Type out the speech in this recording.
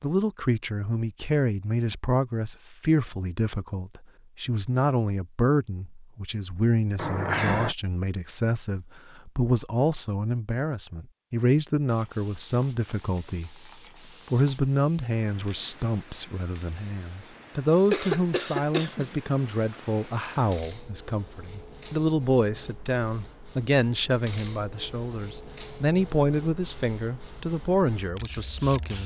The little creature whom he carried made his progress fearfully difficult. She was not only a burden, which his weariness and exhaustion made excessive, but was also an embarrassment. He raised the knocker with some difficulty, for his benumbed hands were stumps rather than hands. To those to whom silence has become dreadful, a howl is comforting. The little boy sat down, again shoving him by the shoulders. Then he pointed with his finger to the porringer, which was smoking